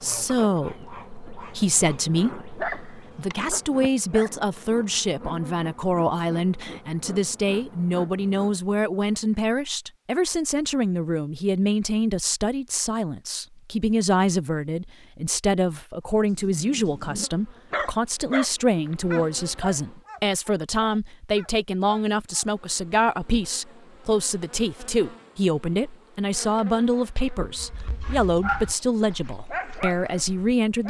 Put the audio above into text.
"So," he said to me, "the castaways built a third ship on Vanikoro Island, and to this day, nobody knows where it went and perished?" Ever since entering the room, he had maintained a studied silence, keeping his eyes averted, instead of, according to his usual custom, constantly straying towards his cousin. "As for the time, they've taken long enough to smoke a cigar apiece, close to the teeth, too." He opened it, and I saw a bundle of papers, yellowed but still legible. As he re-entered